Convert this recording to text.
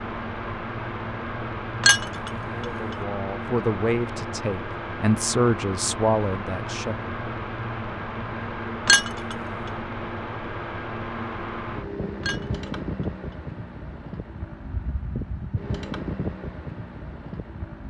For the wave to take, and surges swallowed that ship.